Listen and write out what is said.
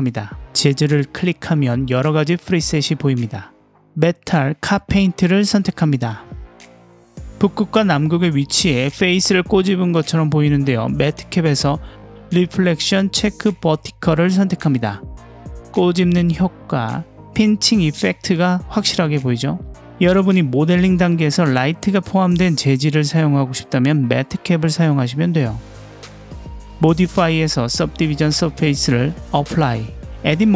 합니다. 재즈를 클릭하면 여러가지 프리셋이 보입니다. 메탈, 카페인트를 선택합니다. 북극과 남극의 위치에 페이스를 꼬집은 것처럼 보이는데요. 매트캡에서 리플렉션 체크 버티컬을 선택합니다. 꼬집는 효과, 핀칭 이펙트가 확실하게 보이죠? 여러분이 모델링 단계에서 라이트가 포함된 재질을 사용하고 싶다면 매트캡을 사용하시면 돼요. 모디파이에서 Subdivision Surface를 Apply, Edit